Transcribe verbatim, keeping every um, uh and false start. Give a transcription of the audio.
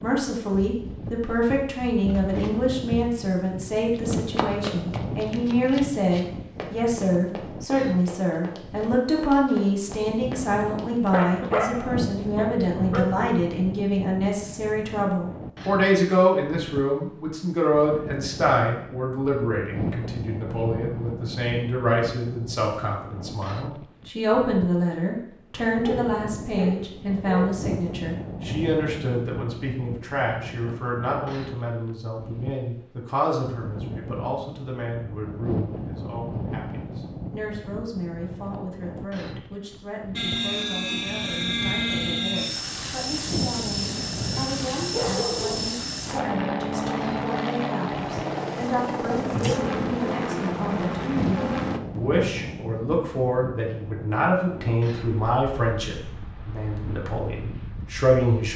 Mercifully, the perfect training of an English manservant saved the situation, and he merely said, "Yes, sir; certainly, sir," and looked upon me standing silently by as a person who evidently delighted in giving unnecessary trouble. "Four days ago, in this room, Wintzingerode and Stein were deliberating," continued Napoleon, with the same derisive and self-confident smile. She opened the letter, turned to the last page, and found the signature. She understood that when speaking of trash she referred not only to Mademoiselle Dumesnil, the cause of her misery, but also to the man who had ruined his own happiness. Nurse Rosemary fought with her throat, which threatened to close altogether, and stifled her voice. "But, Mister Dalmain, I was going to ask whether Missus Stein would just lend me one of the hours, and Doctor Burns did leave me an excellent opportunity." "Wish or look for that he would not have obtained through my friendship," demanded Napoleon, shrugging his shoulders.